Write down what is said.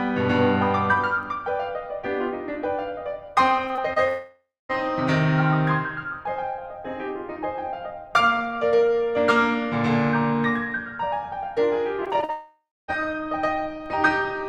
(no speech)